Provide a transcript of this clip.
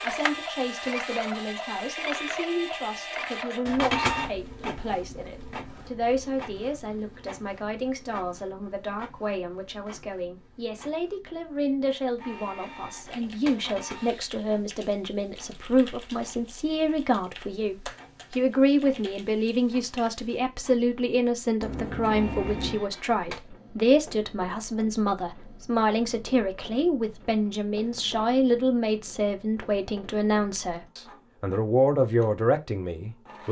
I sent a chase to Mr. Benjamin's house and I sincerely trust that he will not take your place in it. To those ideas I looked as my guiding stars along the dark way on which I was going. Yes, Lady Clorinda shall be one of us, and you shall sit next to her, Mr. Benjamin, as a proof of my sincere regard for you. You agree with me in believing Eustace to be absolutely innocent of the crime for which he was tried. There stood my husband's mother, smiling satirically, with Benjamin's shy little maidservant waiting to announce her. And the reward of your directing me